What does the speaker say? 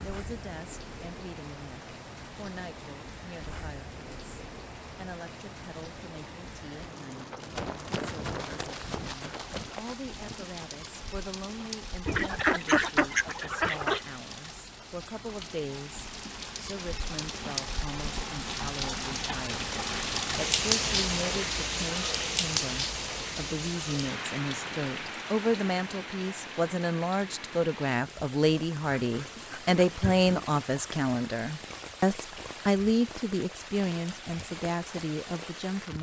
There was a desk and reading lamp, or nightlight, near the fireplace. An electric kettle for making tea at night, with silverware on. All the apparatus for the lonely and sad industry of the small hours. For a couple of days, Sir Richmond felt almost intolerably tired, but scarcely noted the changed timbre of the wheezy notes in his throat. Over the mantelpiece was an enlarged photograph of Lady Hardy and a plain office calendar. Yes, I leave to the experience and sagacity of the gentleman